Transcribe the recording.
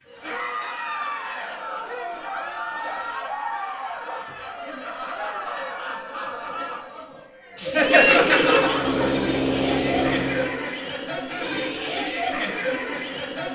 (no speech)